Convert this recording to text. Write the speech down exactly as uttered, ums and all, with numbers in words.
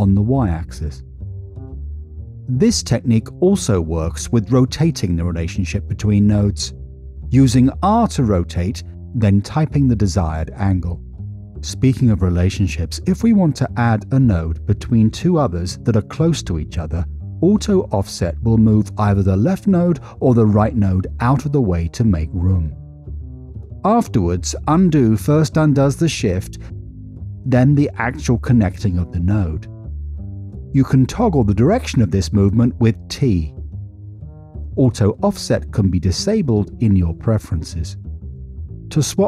on the y-axis. This technique also works with rotating the relationship between nodes, using R to rotate, then typing the desired angle. Speaking of relationships, if we want to add a node between two others that are close to each other, auto offset will move either the left node or the right node out of the way to make room. Afterwards, undo first undoes the shift, then the actual connecting of the node. You can toggle the direction of this movement with T. Auto offset can be disabled in your preferences. To swap